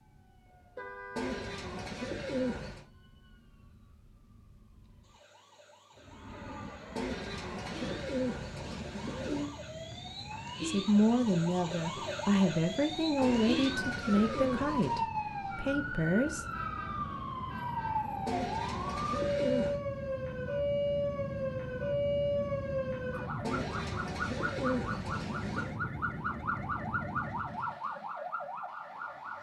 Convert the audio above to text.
He said, more than never. I have everything all ready to make them right. Papers.